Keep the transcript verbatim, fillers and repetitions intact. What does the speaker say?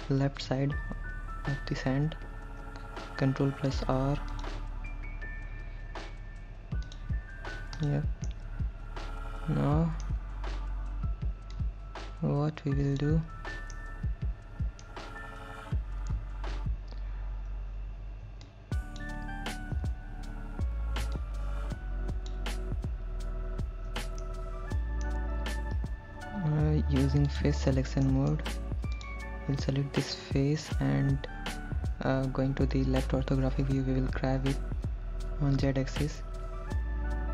left side of the sand. Control plus R. Yeah. Now what we will do, uh, using face selection mode, we'll select this face and uh, going to the left orthographic view, we will grab it on Z axis.